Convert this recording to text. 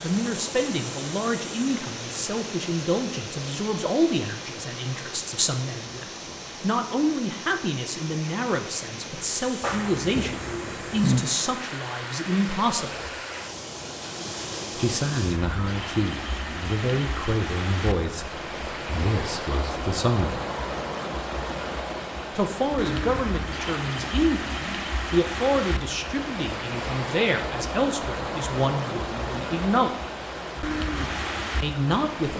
The mere spending of a large income in selfish indulgence absorbs all the energies and interests of some men and women. Not only happiness in the narrow sense, but self-realization, is to such lives impossible. She sang in a high key, with a very quavering voice. This was the song. So far as government determines income, the authority of distributing income there, as elsewhere, is one willingly acknowledged. Not with